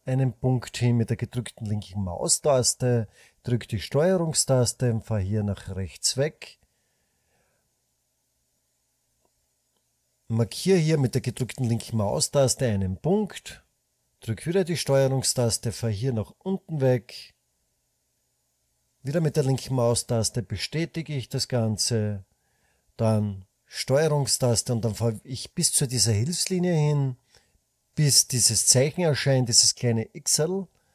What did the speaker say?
einen Punkt hin mit der gedrückten linken Maustaste, drücke die Steuerungstaste und fahre hier nach rechts weg. Markiere hier mit der gedrückten linken Maustaste einen Punkt, drücke wieder die Steuerungstaste, fahre hier nach unten weg. Wieder mit der linken Maustaste bestätige ich das Ganze, dann Steuerungstaste und dann fahre ich bis zu dieser Hilfslinie hin, bis dieses Zeichen erscheint, dieses kleine XL.